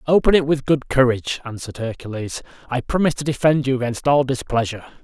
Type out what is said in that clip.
"Open it with good courage," answered Hercules. "I promise to defend you against all displeasure."